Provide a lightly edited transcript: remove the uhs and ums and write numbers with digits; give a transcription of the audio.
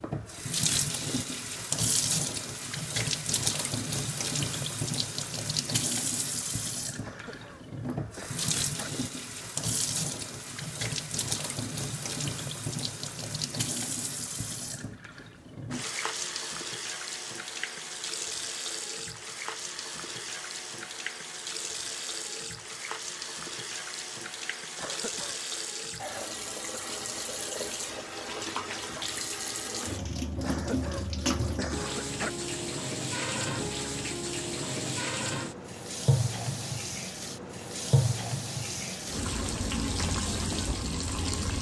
(no speech)